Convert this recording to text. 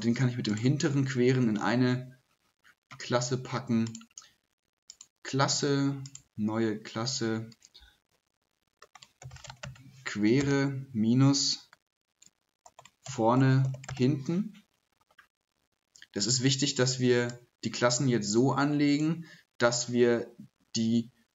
Den kann ich mit dem hinteren Queren in eine Klasse packen. Klasse, neue Klasse, Quere minus vorne, hinten. Das ist wichtig, dass wir die Klassen jetzt so anlegen, dass wir die